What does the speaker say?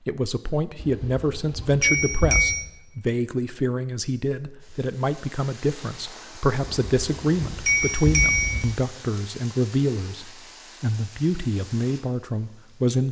It was a point he had never since ventured to press, vaguely fearing as he did that it might become a difference, perhaps a disagreement, between them, conductors and revealers. And the beauty of May Bartram was in